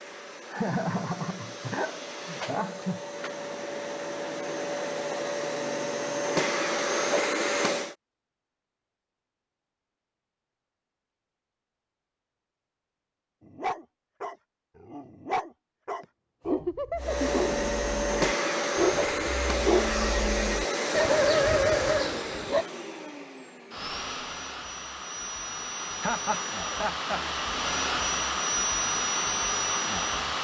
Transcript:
(no speech)